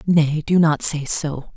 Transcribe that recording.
Nay, do not say so.